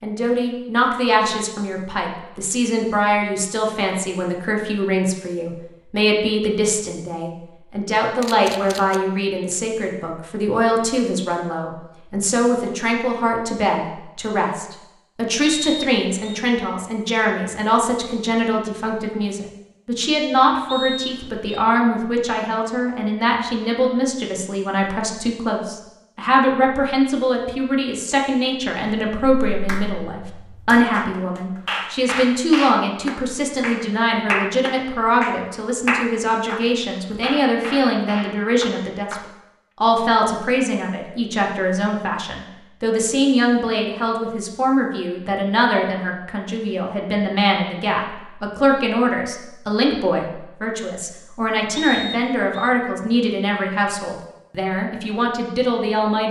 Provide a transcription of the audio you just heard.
And Jody, knock the ashes from your pipe, the seasoned briar you still fancy when the curfew rings for you. May it be the distant day, and doubt the light whereby you read in the sacred book, for the oil too has run low, and so with a tranquil heart to bed, to rest. A truce to Threens and Trentals and Jeremys and all such congenital defunctive music. But she had naught for her teeth but the arm with which I held her, and in that she nibbled mischievously when I pressed too close. A habit reprehensible at puberty is second nature and an opprobrium in middle life. Unhappy woman. She has been too long and too persistently denied her legitimate prerogative to listen to his objurgations with any other feeling than the derision of the despot. All fell to praising of it, each after his own fashion, though the same young blade held with his former view that another than her conjugal had been the man in the gap, a clerk in orders, a link boy, virtuous, or an itinerant vendor of articles needed in every household. There, if you want to diddle the almighty